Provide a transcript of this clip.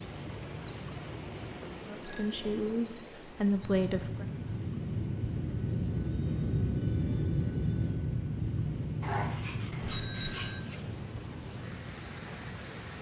Ropes and shoes, and the blade of grass.